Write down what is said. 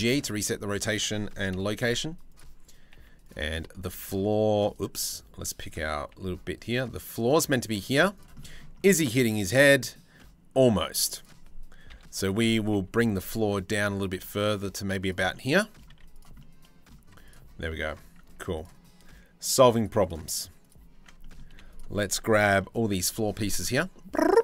G to reset the rotation and location. And the floor, oops, let's pick out a little bit here. The floor's meant to be here. Is he hitting his head? Almost. So we will bring the floor down a little bit further to maybe about here. There we go. Cool. Solving problems. Let's grab all these floor pieces here.